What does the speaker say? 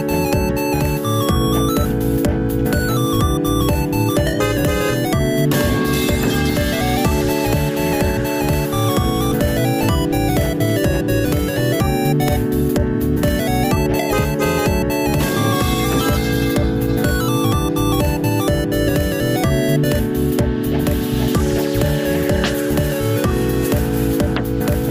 (no speech)